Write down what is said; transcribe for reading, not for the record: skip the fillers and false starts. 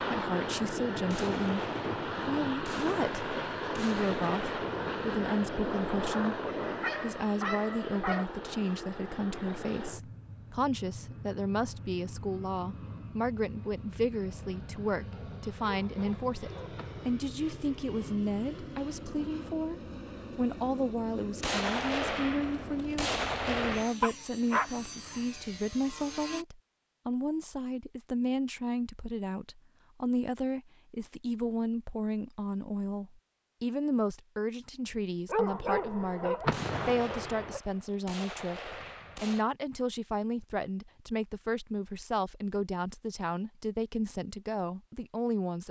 At heart she's so gentle and why, what?" Then he broke off, with an unspoken question, his eyes widely open at the change that had come to her face. Conscious that there must be a school law, Margaret went vigorously to work to find and enforce it. "And did you think it was Ned I was pleading for, when all the while it was I who was hungering for you, for the love that sent me across the seas to rid myself of it? On one side is the man trying to put it out, on the other is the evil one pouring on oil." Even the most urgent entreaties on the part of Margaret failed to start the Spencers on their trip, and not until she finally threatened to make the first move herself and go down to the town did they consent to go. The only ones